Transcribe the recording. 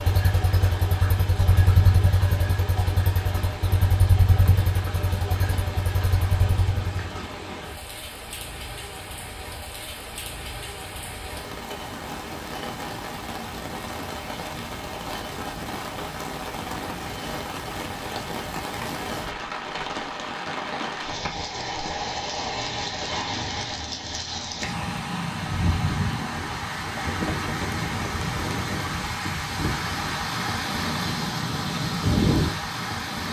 (no speech)